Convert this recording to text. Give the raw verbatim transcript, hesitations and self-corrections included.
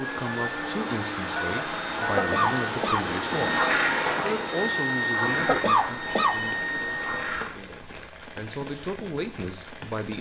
would come up two instants, right? By winner of the previous one. But it also needs a winner of the instant following the previous data. And so the total lateness by the